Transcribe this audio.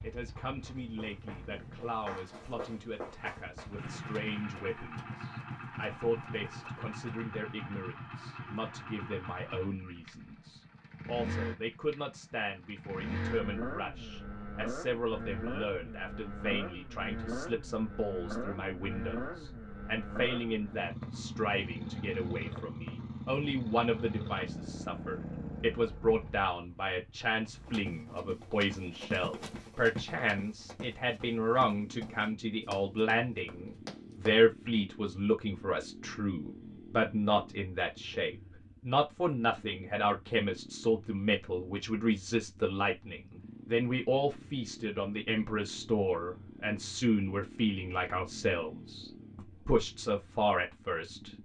It has come to me lately that Clow is plotting to attack us with strange weapons. I thought best, considering their ignorance, not to give them my own reasons. Also, they could not stand before a determined rush, as several of them learned after vainly trying to slip some balls through my windows, and failing in that, striving to get away from me. Only one of the devices suffered. It was brought down by a chance fling of a poisoned shell. Perchance it had been wrong to come to the old landing. Their fleet was looking for us, true, but not in that shape. Not for nothing had our chemists sought the metal which would resist the lightning. Then we all feasted on the Emperor's store, and soon were feeling like ourselves. Pushed so far at first,